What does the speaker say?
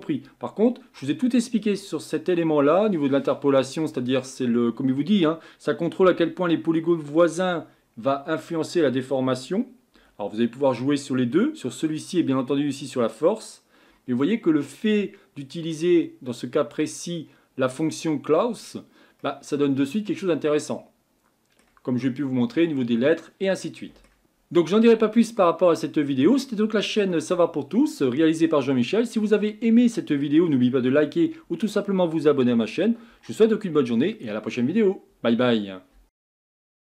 compris. Par contre, je vous ai tout expliqué sur cet élément-là, au niveau de l'interpolation, c'est-à-dire, c'est le, comme il vous dit, hein, ça contrôle à quel point les polygones voisins va influencer la déformation. Alors vous allez pouvoir jouer sur les deux, sur celui-ci et bien entendu ici sur la force. Et vous voyez que le fait d'utiliser, dans ce cas précis, la fonction Claus, bah, ça donne de suite quelque chose d'intéressant. Comme je vais pu vous montrer au niveau des lettres et ainsi de suite. Donc j'en dirai pas plus par rapport à cette vidéo. C'était donc la chaîne Savoir pour tous, réalisée par Jean-Michel. Si vous avez aimé cette vidéo, n'oubliez pas de liker ou tout simplement vous abonner à ma chaîne. Je vous souhaite donc une bonne journée et à la prochaine vidéo. Bye bye.